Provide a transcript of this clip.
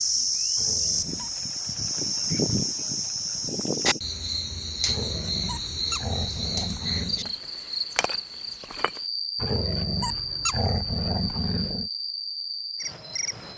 (no speech)